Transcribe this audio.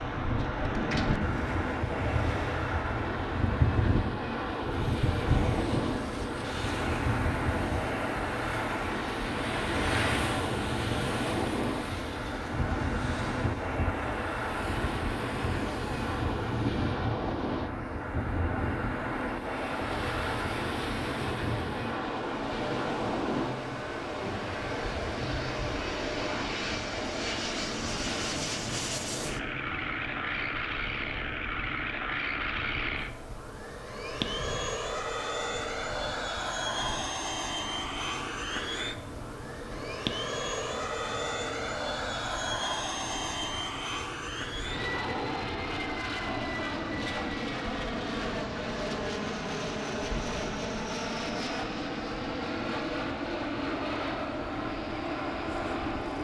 (no speech)